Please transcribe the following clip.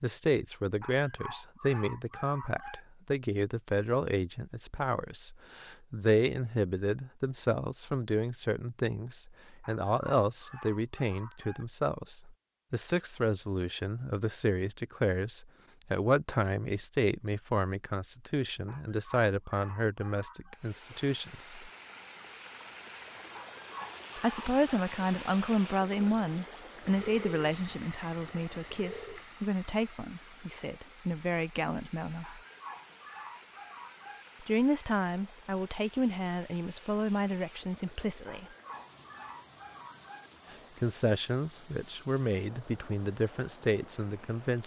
The states were the grantors. They made the compact. They gave the federal agent its powers. They inhibited themselves from doing certain things, and all else they retained to themselves. The 6th resolution of the series declares at what time a state may form a constitution and decide upon her domestic institutions. I suppose I'm a kind of uncle and brother in one, and as either relationship entitles me to a kiss, I'm going to take one, he said, in a very gallant manner. During this time, I will take you in hand, and you must follow my directions implicitly. Concessions which were made between the different states in the convention